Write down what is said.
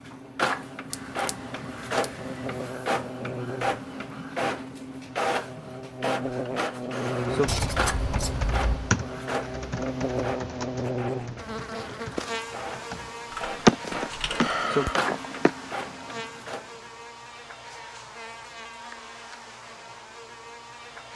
(no speech)